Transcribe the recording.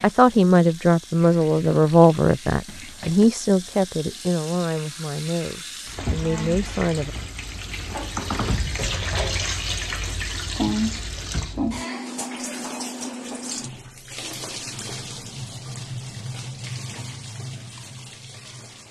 I thought he might have dropped the muzzle of the revolver at that, and he still kept it in a line with my nose, and made no sign of it.